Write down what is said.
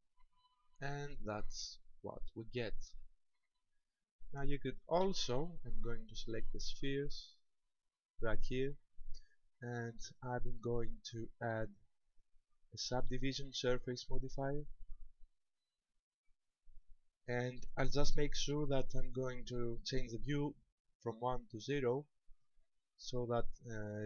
and that's what we get. Now you could also, I'm going to select the spheres right here, and I'm going to add a subdivision surface modifier, and I'll just make sure that I'm going to change the view from 1 to 0 so that